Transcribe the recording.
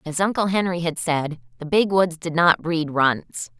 As Uncle Henry had said, the big woods did not breed runts.